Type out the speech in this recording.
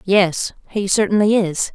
Yes, he certainly is.